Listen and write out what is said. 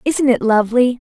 Isn't it lovely?